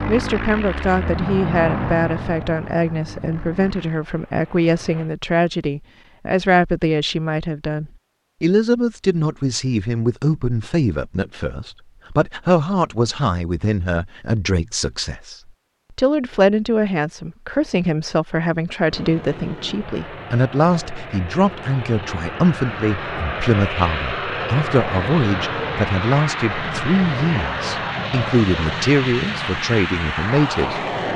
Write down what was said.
Mr. Pembroke thought that he had a bad effect on Agnes and prevented her from acquiescing in the tragedy as rapidly as she might have done. Elizabeth did not receive him with open favour at first, but her heart was high within her at Drake's success. Dillard fled into a hansom, cursing himself for having tried to do the thing cheaply. And at last he dropped anchor triumphantly in Plymouth Harbour, after a voyage that had lasted 3 years, included materials for trading with the natives,